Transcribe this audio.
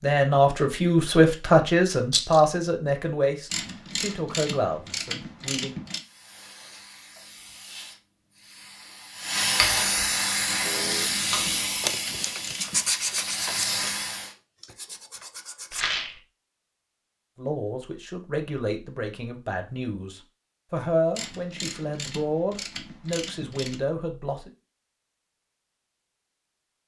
Then, after a few swift touches and passes at neck and waist, she took her gloves and wheeling. Laws which should regulate the breaking of bad news. For her, when she fled abroad, Noakes's window had blotted